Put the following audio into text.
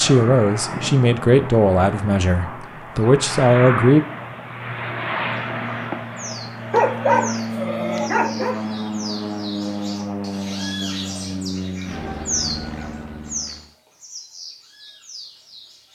she arose, she made great dole out of measure. The which sorrow grieved